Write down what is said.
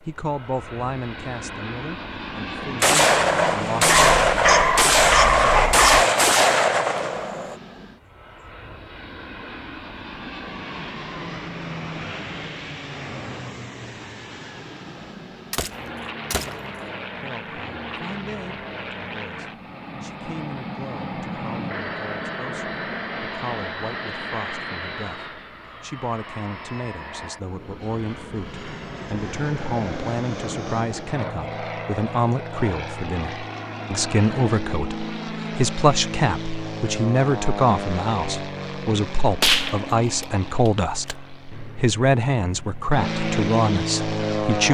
He called both Lyman Cast and Miller and One day, she came in a glow to Holland Guard's grocery, her collar white with frost from her death. She bought a can of tomatoes as though it were Orient fruit, and returned home planning to surprise Kennicott with an omelette creole for dinner. Skin overcoat. His plush cap, which he never took off in the house, was a pulp of ice and coal dust. His red hands were cracked to rawness. He chewed